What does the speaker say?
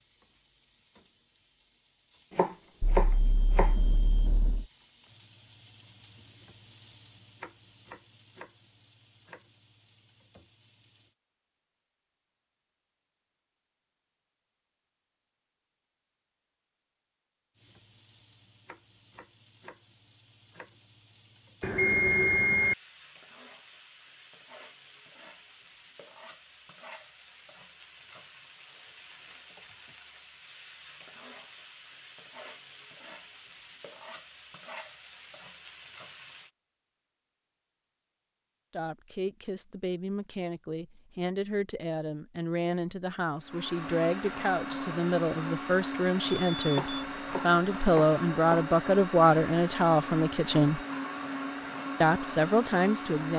Stopped, Kate kissed the baby mechanically, handed her to Adam, and ran into the house, where she dragged a couch to the middle of the first room she entered, found a pillow, and brought a bucket of water and a towel from the kitchen. Stopped several times to examine